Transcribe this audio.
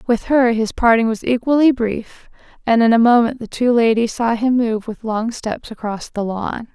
With her, his parting was equally brief, and in a moment the two ladies saw him move with long steps across the lawn.